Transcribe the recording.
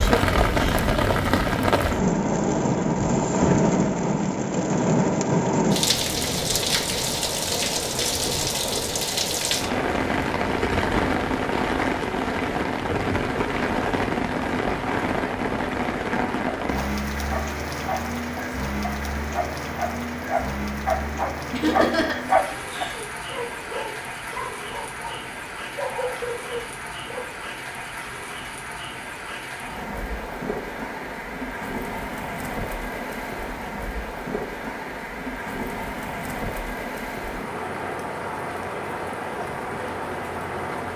(no speech)